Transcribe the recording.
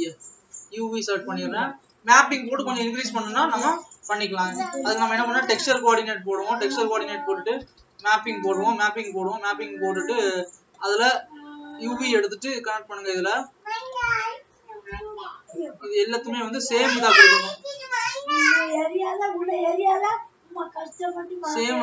UV select பண்ணிடுறேன். Mapping போட்டு கொஞ்சம் இன்க்ரீஸ் பண்ணனும்னா நம்ம பண்ணிக்கலாம். அதுக்கு நம்ம என்ன பண்ணா டெக்ஸ்சர் கோஆர்டினேட் போடுவோம். டெக்ஸ்சர் கோஆர்டினேட் போட்டுட்டு மேப்பிங் போடுவோம். மேப்பிங் போட்டுட்டு அதுல UV எடுத்துட்டு கனெக்ட் பண்ணுங்க. இதுல இது எல்லாத்துமே வந்து சேம் இதா கொடுக்கணும். சேம்